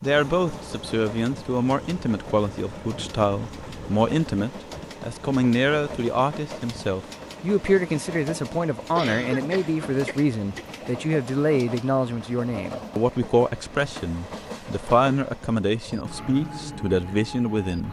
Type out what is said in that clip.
They are both subservient to a more intimate quality of good style, more intimate, as coming nearer to the artist himself. You appear to consider this a point of honor, and it may be for this reason that you have delayed acknowledgement to your name. What we call expression, the finer accommodation of speech to that vision within.